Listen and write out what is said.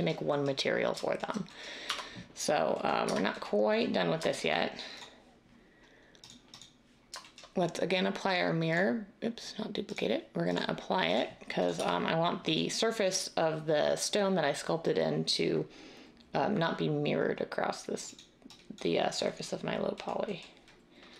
make one material for them. So we're not quite done with this yet. Let's again apply our mirror. Oops, not duplicate it. We're gonna apply it because I want the surface of the stone that I sculpted in to not be mirrored across the surface of my low poly.